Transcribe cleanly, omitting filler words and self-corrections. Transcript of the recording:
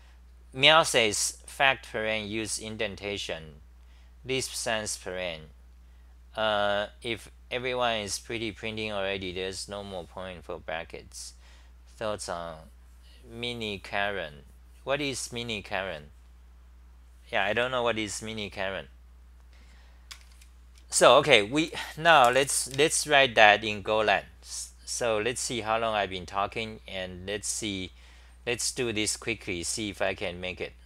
Meiosis fact paren use indentation. Lisp sans paren. If everyone is pretty printing already, there's no more point for brackets. Thoughts on mini Karen? What is mini Karen? Yeah, I don't know what is mini Karen. So okay, now let's write that in Golang. So let's see how long I've been talking, and let's do this quickly, see if I can make it.